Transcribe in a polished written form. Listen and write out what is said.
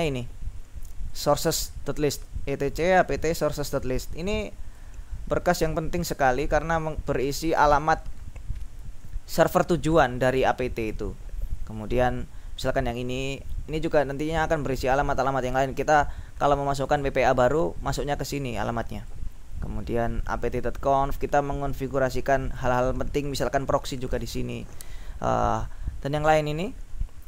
ini sources.list, etc apt sources.list. Ini berkas yang penting sekali karena berisi alamat server tujuan dari apt itu. Kemudian misalkan yang ini juga nantinya akan berisi alamat-alamat yang lain. Kita kalau memasukkan WPA baru, masuknya ke sini alamatnya. Kemudian apt.conf, kita mengonfigurasikan hal-hal penting, misalkan proxy juga di sini. Dan yang lain ini